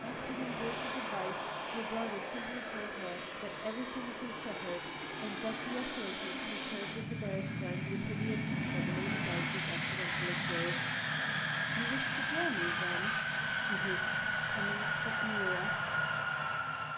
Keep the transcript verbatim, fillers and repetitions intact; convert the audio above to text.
Acting on Grace's advice, her brother simply told her that everything had been settled and that the authorities had encouraged the barrister in the opinion that Lady Dyke was accidentally killed. "You wish to dare me, then?" he hissed, coming a step nearer.